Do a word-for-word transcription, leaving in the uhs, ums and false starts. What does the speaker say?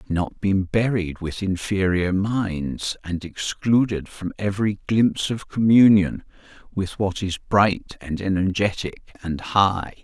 not been buried with inferior minds and excluded from every glimpse of communion with what is bright and energetic and high.